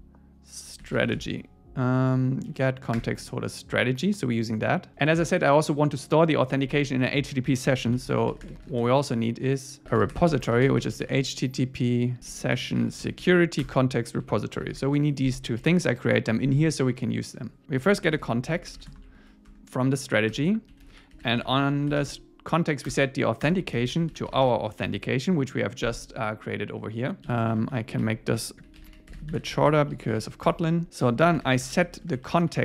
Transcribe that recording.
Strategy. Get context holder strategy. So we're using that. And as I said, I also want to store the authentication in an HTTP session. So what we also need is a repository, which is the HTTP session security context repository. So we need these two things. I create them in here so we can use them. We first get a context from the strategy. And on the context, we set the authentication to our authentication, which we have just created over here. I can make this a bit shorter because of Kotlin. So then I set the context